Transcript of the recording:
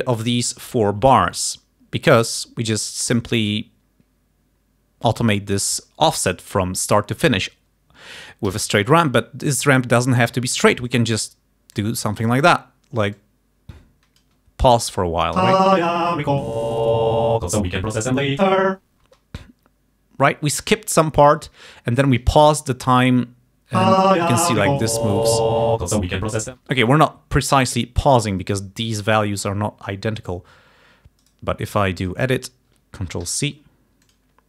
of these 4 bars because we just simply automate this offset from start to finish with a straight ramp, but this ramp doesn't have to be straight. We can just do something like that, like pause for a while, right? So we can process them later. Right, we skipped some part and then we paused the time, and you can see like this moves. So we can process them. Okay, we're not precisely pausing because these values are not identical. But if I do edit, Control C,